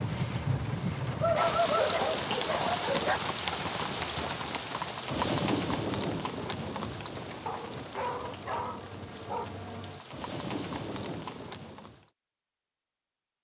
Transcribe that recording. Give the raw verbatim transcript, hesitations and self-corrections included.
(no speech)